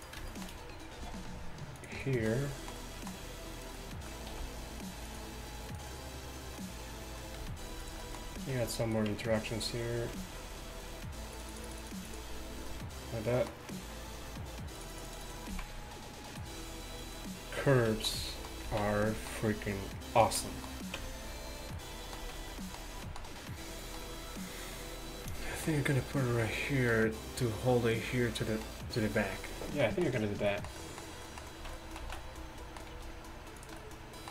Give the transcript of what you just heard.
here. You got some more interactions here. Like that. Curves are freaking awesome. I think I'm gonna put it right here to hold it here to the back. Yeah, I think I'm gonna do that.